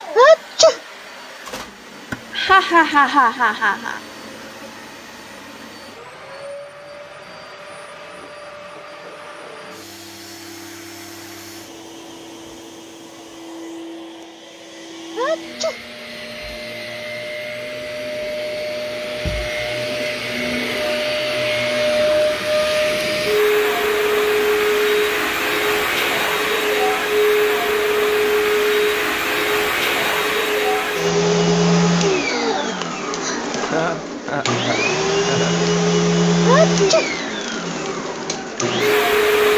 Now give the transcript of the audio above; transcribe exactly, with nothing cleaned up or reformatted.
Ha ha ha ha ha ha ha.